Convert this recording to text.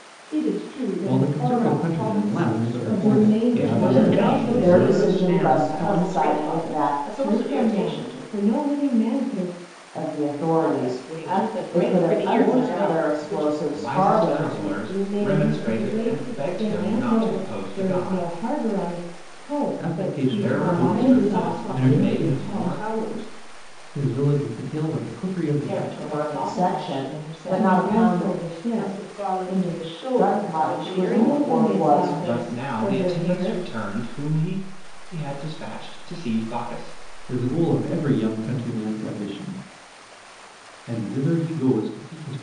Well, the conservative countries in the left are important. Their decision must coincide with that determination of the authorities. They could have unleashed other explosives far counselors remonstrated and begged him not to oppose to God. Application their rules and made his village was to deal with the cookery of the section, but not a pound of But now the attendants returned, whom he had dispatched to seize Bacchus. The rule of every young countryman tradition, and whither he goes to